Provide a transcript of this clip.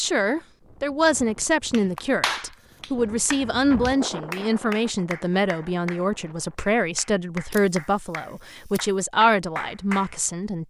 Sure, there was an exception in the curate, who would receive unblenching the information that the meadow beyond the orchard was a prairie studded with herds of buffalo, which it was our delight, moccasined and